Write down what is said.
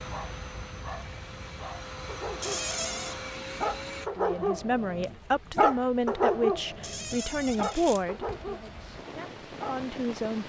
In his memory, up to the moment at which, returning aboard, he had stepped onto his own